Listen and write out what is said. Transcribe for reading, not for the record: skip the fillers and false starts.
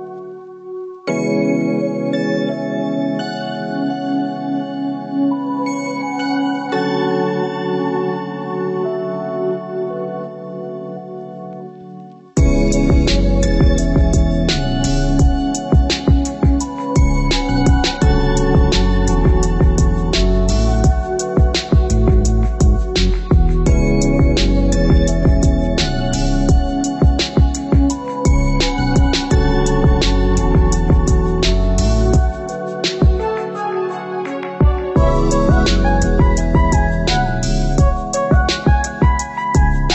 (no speech)